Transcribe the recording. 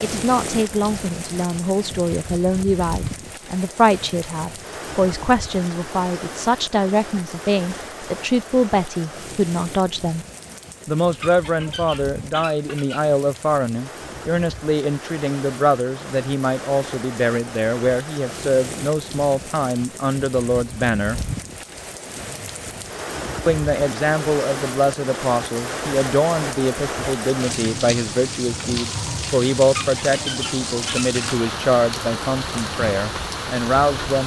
It did not take long for him to learn the whole story of her lonely ride, and the fright she had had, for his questions were fired with such directness of aim that truthful Betty could not dodge them. The most reverend father died in the Isle of Faranu, earnestly entreating the brothers that he might also be buried there, where he had served no small time under the Lord's banner. Following the example of the blessed apostles, he adorned the episcopal dignity by his virtuous deeds, for he both protected the people committed to his charge by constant prayer, and roused them